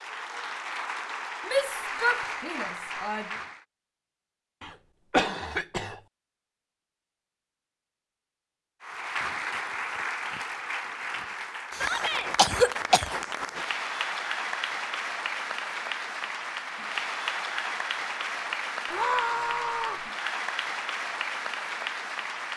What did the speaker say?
Mr. Penis,